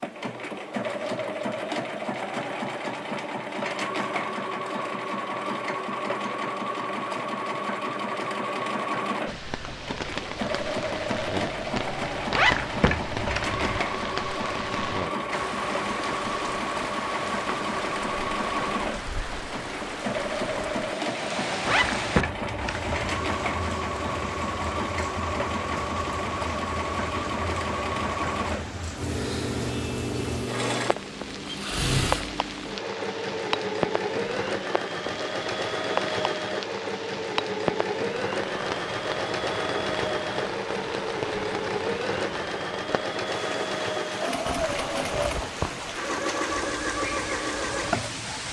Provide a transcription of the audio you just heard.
(no speech)